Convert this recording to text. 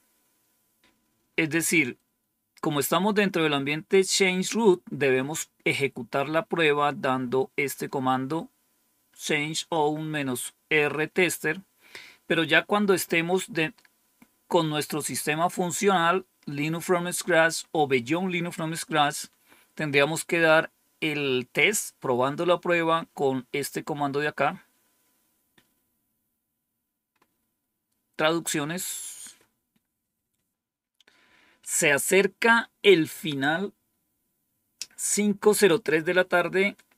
Es decir, como estamos dentro del ambiente change root, debemos ejecutar la prueba dando este comando change own-rtester, pero ya cuando estemos con nuestro sistema funcional Linux from scratch o beyond Linux from scratch, tendríamos que dar el test probando la prueba con este comando de acá, traducciones. Se acerca el final, 5:03 de la tarde,